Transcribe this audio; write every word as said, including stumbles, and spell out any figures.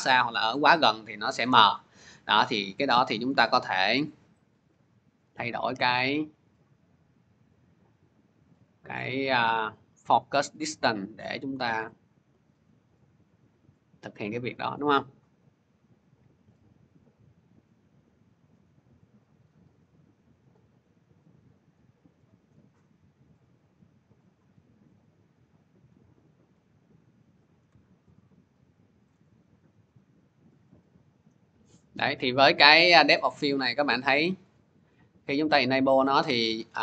xa hoặc là ở quá gần thì nó sẽ mờ. Đó thì cái đó thì chúng ta có thể thay đổi cái cái uh, focus distance để chúng ta thực hiện cái việc đó, đúng không? Đấy thì với cái depth of field này các bạn thấy khi chúng ta enable nó thì